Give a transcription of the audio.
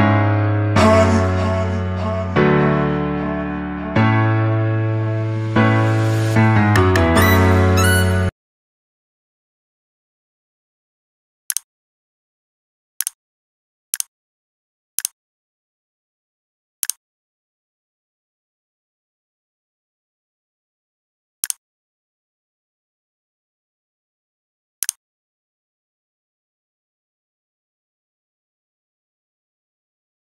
(no speech)